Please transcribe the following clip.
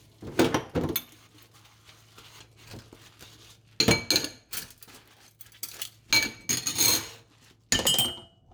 (no speech)